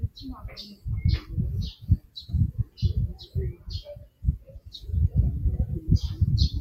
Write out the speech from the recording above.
(no speech)